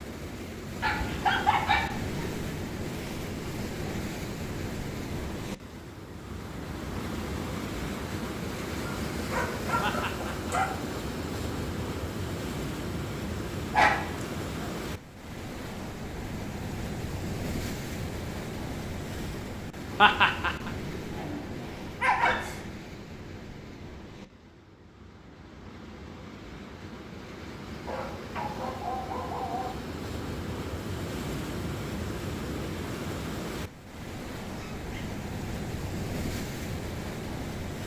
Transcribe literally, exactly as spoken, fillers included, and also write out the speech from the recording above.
(no speech)